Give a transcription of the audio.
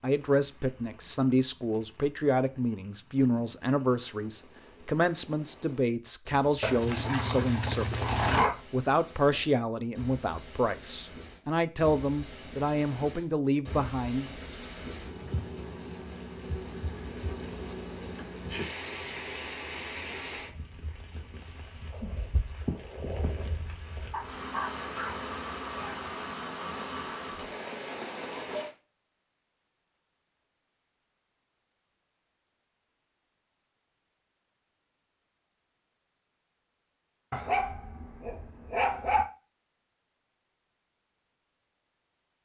I addressed picnics, Sunday schools, patriotic meetings, funerals, anniversaries, commencements, debates, cattle shows, and sewing circles, without partiality and without price. And I tell them that I am hoping to leave behind